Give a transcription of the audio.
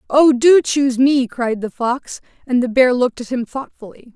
"Oh, do choose me," cried the fox, and the bear looked at him thoughtfully.